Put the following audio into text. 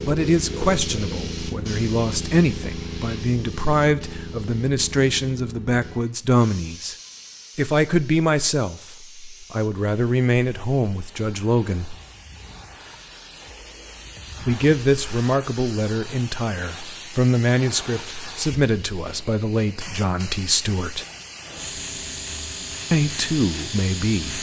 but it is questionable whether he lost anything by being deprived of the ministrations of the backwoods dominies. If I could be myself, I would rather remain at home with Judge Logan. We give this remarkable letter entire from the manuscript submitted to us by the late John T. Stewart. They too may be